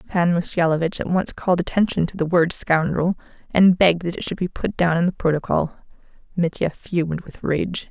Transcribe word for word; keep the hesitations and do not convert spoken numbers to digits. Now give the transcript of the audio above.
Pan Muskielovich at once called attention to the word scoundrel, and begged that it should be put down in the protocol. Mitya fumed with rage.